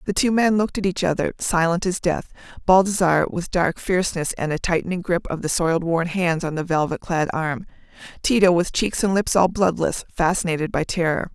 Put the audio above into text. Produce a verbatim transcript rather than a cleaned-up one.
The two men looked at each other, silent as death, Baldassare with dark fierceness and a tightening grip of the soiled-worn hands on the velvet-clad arm, Tito with cheeks and lips all bloodless, fascinated by terror.